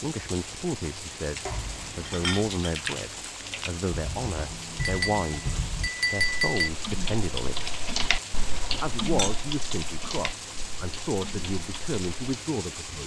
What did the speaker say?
Englishmen sported, he said, as though more than their bread, as though their honour, their wives, their souls depended on it. As it was, he was simply cross, and thought that he had determined to withdraw the proposal.